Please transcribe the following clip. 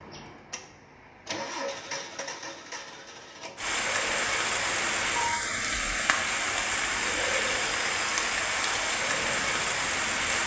(no speech)